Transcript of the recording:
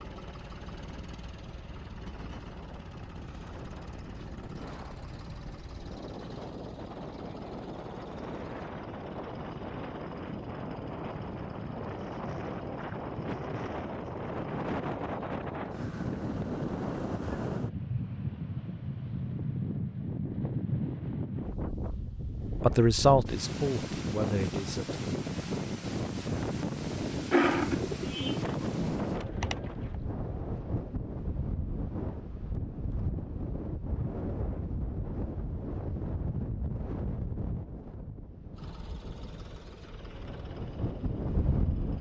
But the result is faulty whether it is at